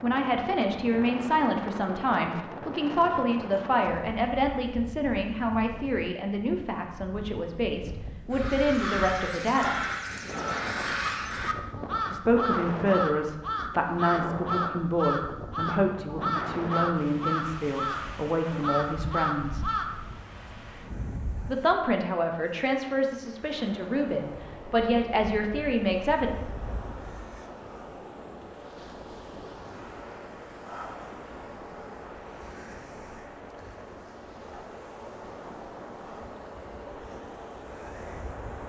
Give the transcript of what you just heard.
When I had finished, he remained silent for some time, looking thoughtfully into the fire and evidently considering how my theory and the new facts on which it was based would fit in with the rest of the data. I spoke of him further as that nice, good-looking boy, and hoped he wouldn't be too lonely in Dinsfield, away from all his friends. The thumbprint, however, transfers the suspicion to Reuben, but yet, as your theory makes evident,